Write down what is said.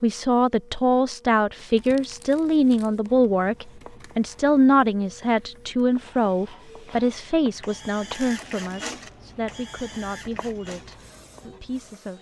We saw the tall, stout figure still leaning on the bulwark and still nodding his head to and fro, but his face was now turned from us so that we could not behold it. The pieces of